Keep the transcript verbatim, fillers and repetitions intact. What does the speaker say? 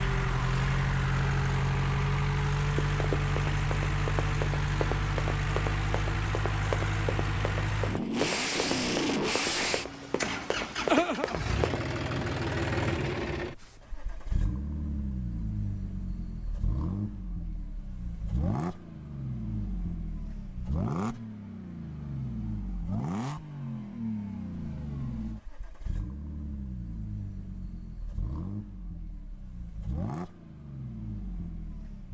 (no speech)